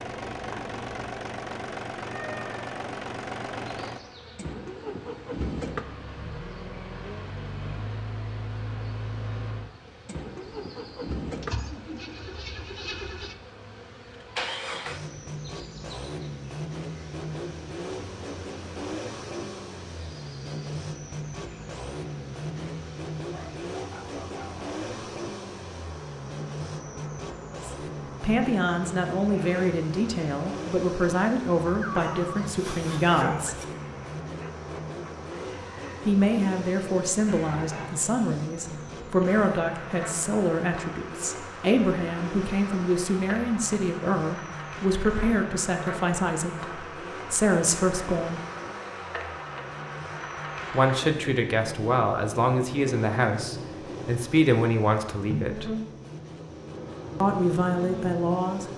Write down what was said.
Pantheons not only varied in detail, but were presided over by different supreme gods. He may have therefore symbolized the sun rays, for Merodach had solar attributes. Abraham, who came from the Sumerian city of Ur, was prepared to sacrifice Isaac, Sarah's firstborn. One should treat a guest well as long as he is in the house, and speed him when he wants to leave it. Ought we violate thy laws?